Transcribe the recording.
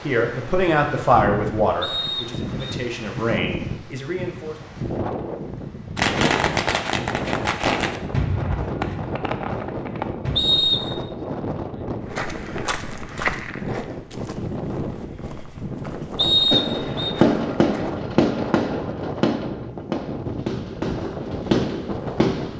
Here, the putting out the fire with water, which is an imitation of rain, is reinforced.